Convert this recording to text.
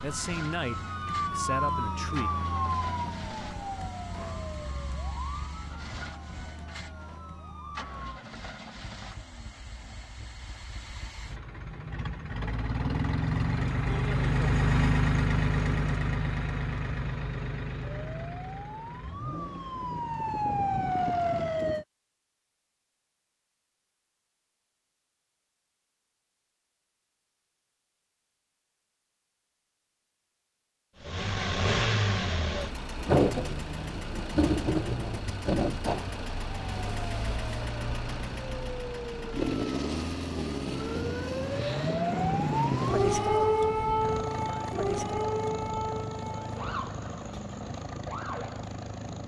That same night, I sat up in a tree.